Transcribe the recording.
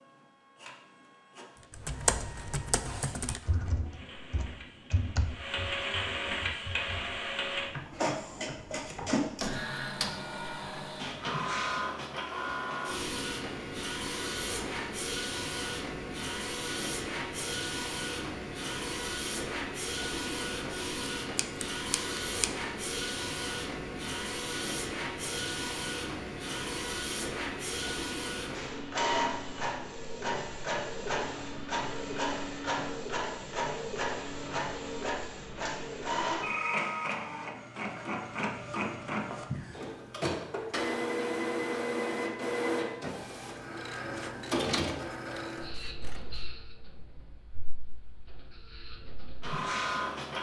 (no speech)